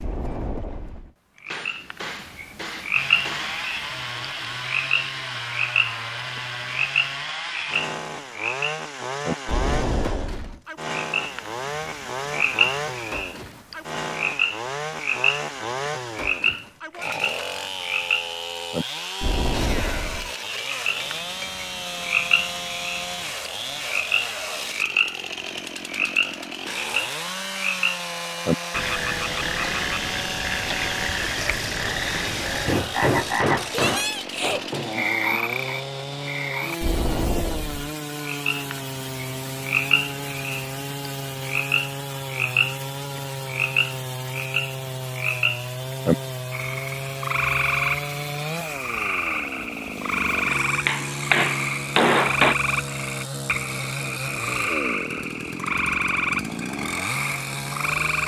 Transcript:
(no speech)